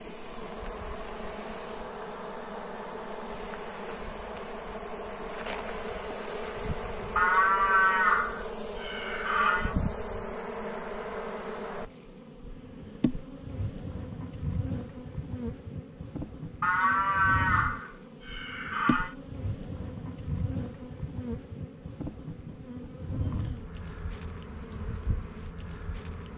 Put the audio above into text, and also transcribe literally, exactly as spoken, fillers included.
(no speech)